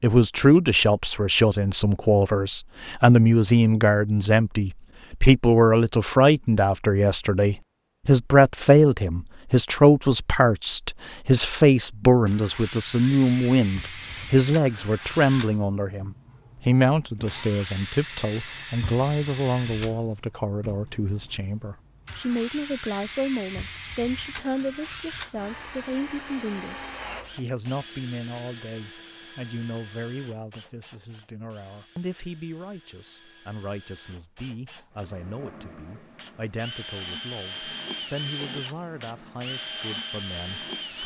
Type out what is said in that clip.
It was true the shops were shut in some quarters, and the museum gardens empty. People were a little frightened after yesterday. His breath failed him, his throat was parched, his face burned as with the simoom wind. His legs were trembling under him. He mounted the stairs on tiptoe and glided along the wall of the corridor to his chamber. She made no reply for a moment. Then she turned a listless glance to the rain-beaten window. He has not been in all day, and you know very well that this is his dinner hour. And if he be righteous, and righteousness be, as I know it to be, identical with love, then he will desire that highest good for men,